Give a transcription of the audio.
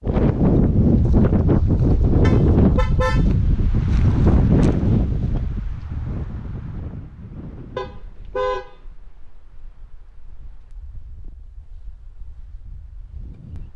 (no speech)